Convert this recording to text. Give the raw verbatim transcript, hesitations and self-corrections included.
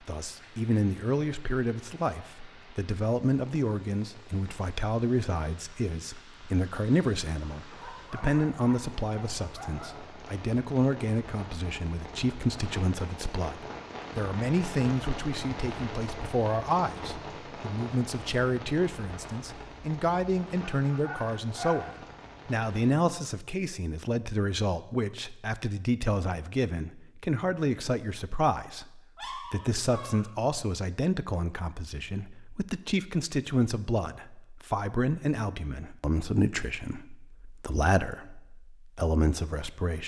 Thus, even in the earliest period of its life, the development of the organs in which vitality resides is, in the carnivorous animal, dependent on the supply of a substance, identical in organic composition with the chief constituents of its blood. There are many things which we see taking place before our eyes, the movements of charioteers, for instance, in guiding and turning their cars and so on. Now, the analysis of casein has led to the result which, after the details I have given, can hardly excite your surprise, that this substance also is identical in composition with the chief constituents of blood, fibrin and albumin, elements of nutrition, the latter, elements of respiration.